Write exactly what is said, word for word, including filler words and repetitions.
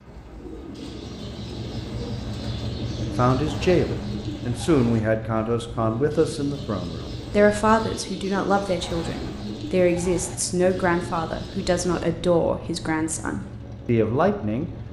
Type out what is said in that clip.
Found his jailer, and soon we had Kantos Kan with us in the throne room. There are fathers who do not love their children. There exists no grandfather who does not adore his grandson. Be of lightning,